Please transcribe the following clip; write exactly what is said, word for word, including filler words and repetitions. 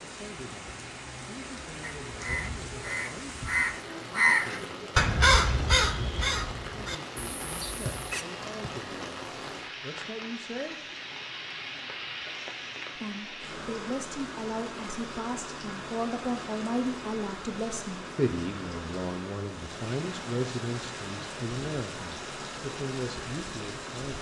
What's that you say? And they blessed him aloud as he passed and called upon Almighty Allah to bless him. Good evening, along one of the finest residence streets in America. Within this evening,